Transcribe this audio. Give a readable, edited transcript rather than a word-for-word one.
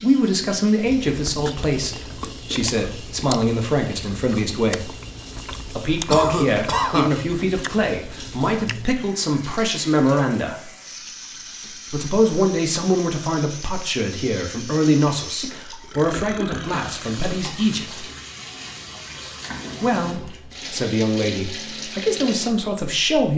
We were discussing the age of this old place, she said, smiling in the frankest and friendliest way. A peat bog here, even a few feet of clay, might have pickled some precious memoranda. But suppose one day someone were to find a potsherd here from early Knossos, or a fragment of glass from Pepi's Egypt. Well, said the young lady, I guess there was some sort of show here.